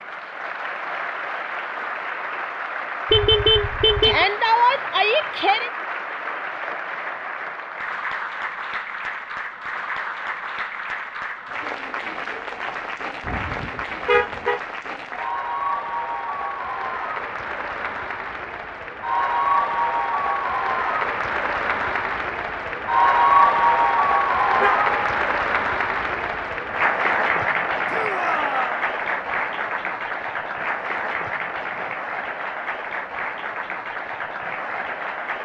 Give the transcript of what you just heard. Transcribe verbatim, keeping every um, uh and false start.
Ten dollars? Are you kidding?